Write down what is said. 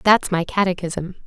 That's my catechism.